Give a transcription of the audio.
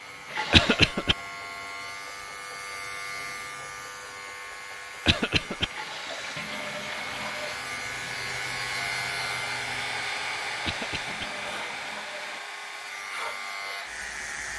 (no speech)